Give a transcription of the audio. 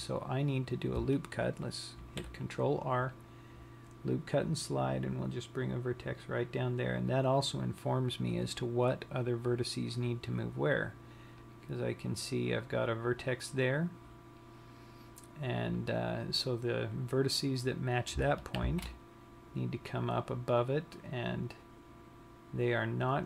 So I need to do a loop cut. Let's hit Control R, loop cut and slide, and we'll just bring a vertex right down there. And that also informs me as to what other vertices need to move where. Because I can see I've got a vertex there. And so the vertices that match that point need to come up above it, and they are not